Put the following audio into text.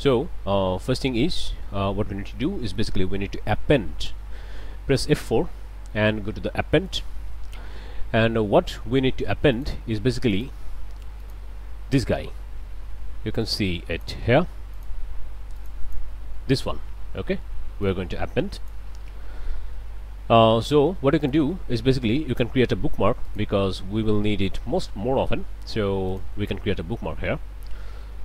So first thing is what we need to do is basically we need to append. Press F4 and go to the append, and what we need to append is basically this guy. You can see it here, this one. Okay, we're going to append. So what you can do is basically you can create a bookmark, because we will need it more often, so we can create a bookmark here.